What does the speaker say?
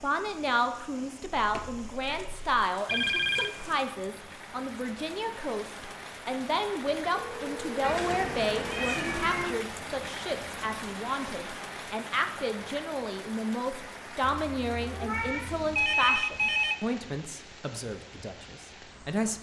Bonnet now cruised about in grand style and took some prizes on the Virginia coast and then went up into Delaware Bay where he captured such ships as he wanted and acted generally in the most domineering and insolent fashion. Appointments, observed the Duchess, and I